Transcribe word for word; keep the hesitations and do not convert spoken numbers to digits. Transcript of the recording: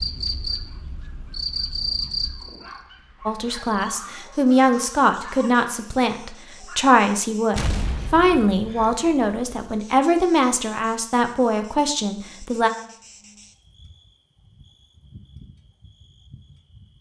Walter's class, whom young Scott could not supplant, try as he would. Finally, Walter noticed that whenever the master asked that boy a question, the lad